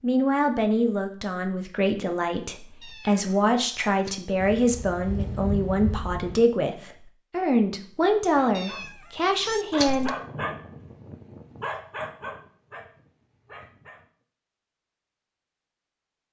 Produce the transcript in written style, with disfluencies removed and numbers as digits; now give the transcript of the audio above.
Meanwhile Benny looked on with great delight, as Watch tried to bury his bone with only one paw to dig with. Earned $1. Cash on hand.